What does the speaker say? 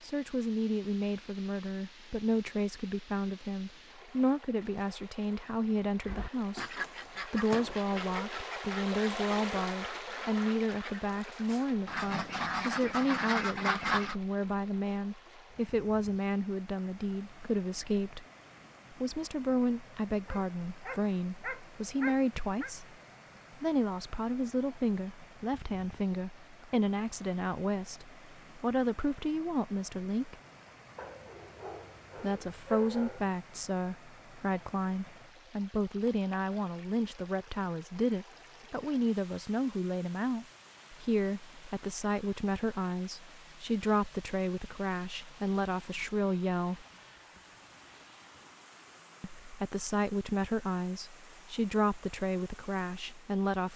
Search was immediately made for the murderer, but no trace could be found of him, nor could it be ascertained how he had entered the house. The doors were all locked, the windows were all barred, and neither at the back nor in the front was there any outlet left open whereby the man, if it was a man who had done the deed, could have escaped. Was Mr. Vrain, was he married twice? Then he lost part of his little finger, left-hand finger, in an accident out west. What other proof do you want, Mr. Link? That's a frozen fact, sir, cried Klein, and both Liddy and I want to lynch the reptile as did it, but we neither of us know who laid him out. Here, at the sight which met her eyes, she dropped the tray with a crash and let off a shrill yell. At the sight which met her eyes, she dropped the tray with a crash and let off